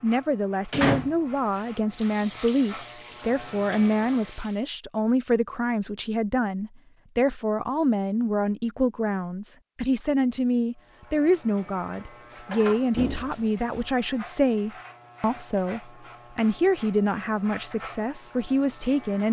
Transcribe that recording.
Nevertheless, there was no law against a man's belief. Therefore, a man was punished only for the crimes which he had done. Therefore, all men were on equal grounds. But he said unto me, There is no God. Yea, and he taught me that which I should say also. And here he did not have much success, for he was taken and